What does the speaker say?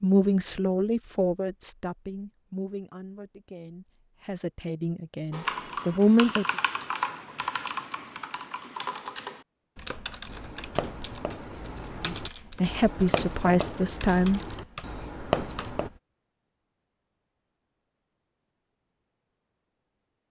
moving slowly forward, stopping, moving onward again, hesitating again. The woman a happy surprise this time.